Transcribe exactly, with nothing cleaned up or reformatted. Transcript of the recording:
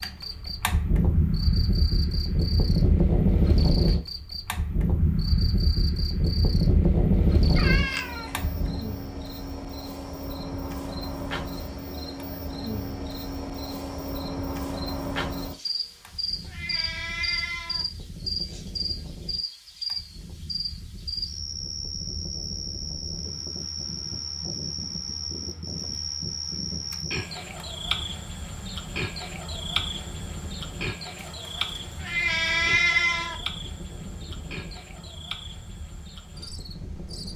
(no speech)